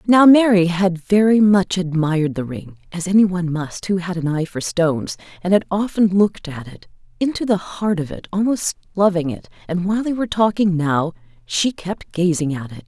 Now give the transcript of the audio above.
Now Mary had very much admired the ring, as anyone must who had an eye for stones, and had often looked at it, into the heart of it, almost loving it, and while they were talking now, she kept gazing at it.